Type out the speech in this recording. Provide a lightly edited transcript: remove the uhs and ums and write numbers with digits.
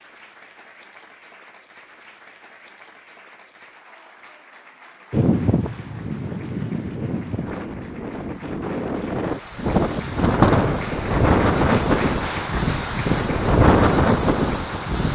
(no speech)